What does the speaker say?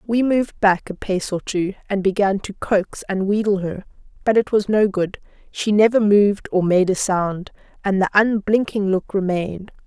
We moved back a pace or two and began to coax and wheedle her, but it was no good. She never moved or made a sound, and the unblinking look remained,